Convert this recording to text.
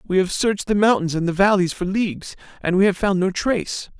We have searched the mountains and the valleys for leagues, and we have found no trace.